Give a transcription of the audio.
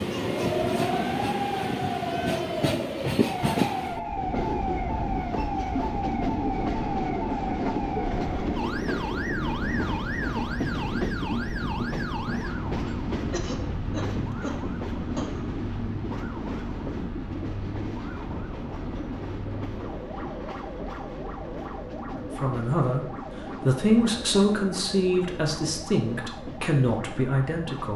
From another, the things so conceived as distinct cannot be identical.